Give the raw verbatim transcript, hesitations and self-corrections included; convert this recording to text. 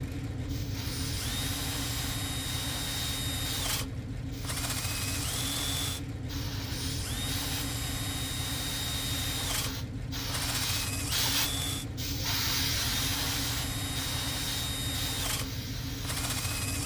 (no speech)